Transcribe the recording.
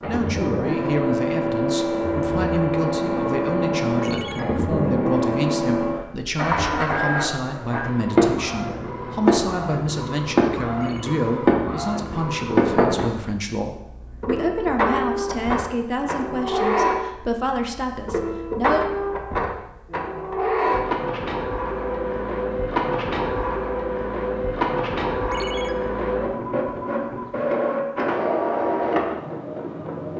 No jury, hearing the evidence, would find him guilty of the only charge that could be formally brought against him, the charge of homicide by premeditation. Homicide by misadventure occurring in a duel is not a punishable offense by the French law. We opened our mouths to ask 1,000 questions, but Father stopped us. No.